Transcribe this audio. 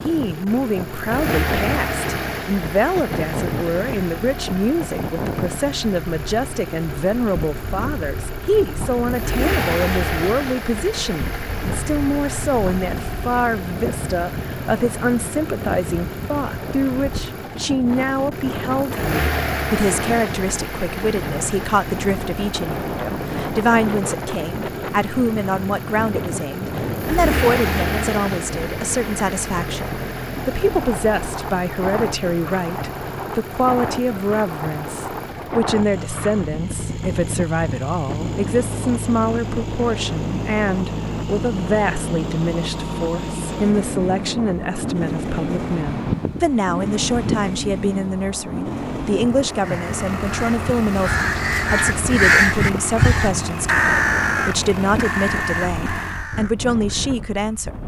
he moving proudly past, enveloped as it were in the rich music with the procession of majestic and venerable fathers, he so unattainable in his worldly position, and still more so in that far vista of his unsympathizing thought through which she now beheld him. With his characteristic quick-wittedness, he caught the drift of each innuendo, divined whence it came, at whom and on what ground it was aimed, and that afforded him, as it always did, a certain satisfaction. The people possessed by hereditary right the quality of reverence, which in their descendants, if it survive at all, exists in smaller proportion and with a vastly diminished force in the selection and estimate of public men. Even now, in the short time she had been in the nursery, the English governess and Matrona Philimonovna had succeeded in putting several questions to her, which did not admit of delay, and which only she could answer.